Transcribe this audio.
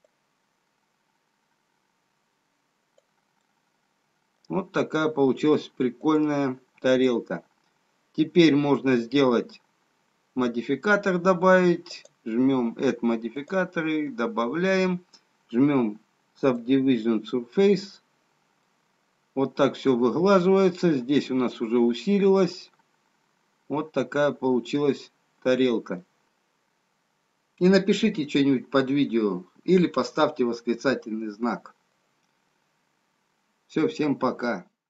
Вот такая получилась прикольная тарелка. Теперь можно сделать модификатор, добавить. Жмем Add модификаторы, добавляем. Жмем Subdivision Surface. Вот так все выглаживается. Здесь у нас уже усилилось. Вот такая получилась тарелка. И напишите что-нибудь под видео. Или поставьте восклицательный знак. Все, всем пока.